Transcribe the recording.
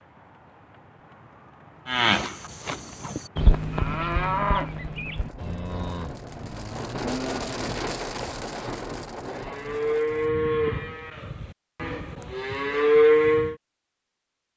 (no speech)